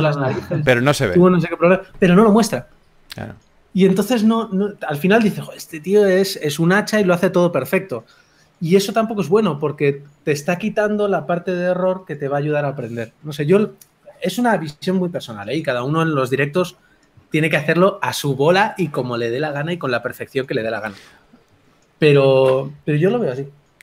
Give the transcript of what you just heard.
las narices. Pero no se ve. Tuvo no sé qué problema, pero no lo muestra. Claro. Y entonces al final dices, este tío es un hacha y lo hace todo perfecto. Y eso tampoco es bueno porque te está quitando la parte de error que te va a ayudar a aprender. No sé, es una visión muy personal, ¿eh? Y cada uno en los directos tiene que hacerlo a su bola y como le dé la gana y con la perfección que le dé la gana. Pero yo lo veo así.